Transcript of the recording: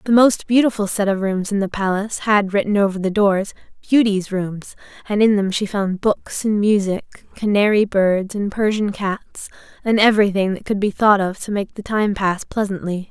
The most beautiful set of rooms in the palace had written over the doors, "Beauty's rooms," and in them she found books and music, canary birds and Persian cats, and everything that could be thought of to make the time pass pleasantly.